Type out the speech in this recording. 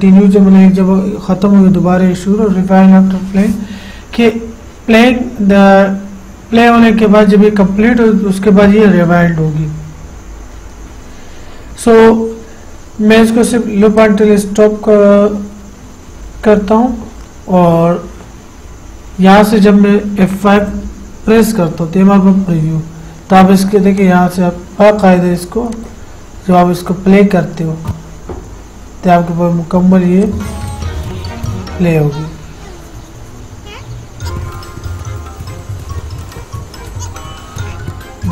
Continue जब खत्म हो दोबारा शुरू रिवाइंड आफ्टर प्लेइंग कि प्ले होने के बाद जब ये कंप्लीट हो उसके बाद ये रिवाइंड होगी। सो मैं इसको सिर्फ लूप अंटिल स्टॉप करता हूँ और यहाँ से जब मैं F5 प्रेस करता हूँ तेमार पर प्रीव्यू तो आप इसके देखिए यहाँ से आप बाकायदा इसको जब आप इसको प्ले करते हो तो आपके पास मुकम्मल ये प्ले होगी।